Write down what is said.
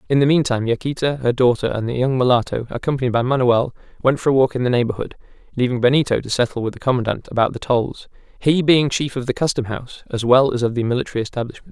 In the meantime, Yaquita, her daughter, and the young mulatto, accompanied by Manuel, went for a walk in the neighborhood, leaving Benito to settle with the commandant about the tolls, he being chief of the custom house, as well as of the military establishment.